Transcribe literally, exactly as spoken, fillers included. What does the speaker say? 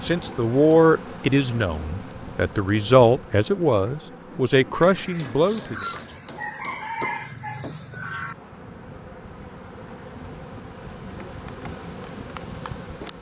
Since the war, it is known that the result, as it was, was a crushing blow to them.